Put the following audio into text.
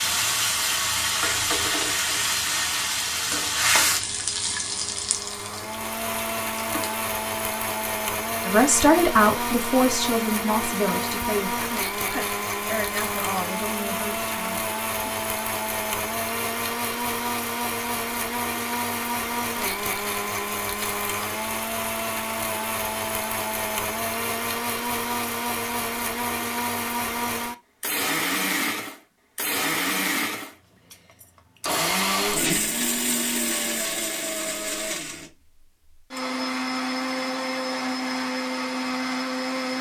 Russ started out to the forest children of Moss Village to play with them. Eric, after all, was only a first child.